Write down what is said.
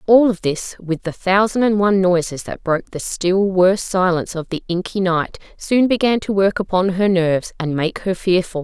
All of this, with the 1001 noises that broke the still worse silence of the inky night, soon began to work upon her nerves and make her fearful.